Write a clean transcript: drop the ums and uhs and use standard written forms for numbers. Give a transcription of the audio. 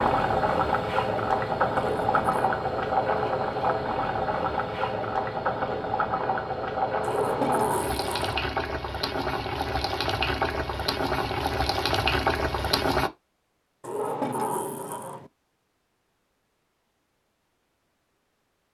(no speech)